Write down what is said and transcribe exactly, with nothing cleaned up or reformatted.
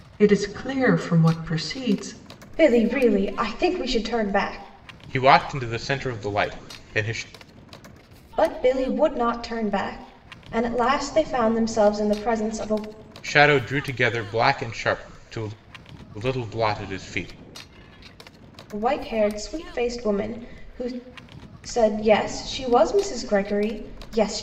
It is clear from what precedes. Billy, really, I think we should turn back. He walked into the center of the light, and his... But Billy would not turn back, and at last they found themselves in the presence of a... Shadow drew together black and sharp to a little blot at his feet. A white-haired, sweet-faced woman who said yes, she was Missus Gregory, yes,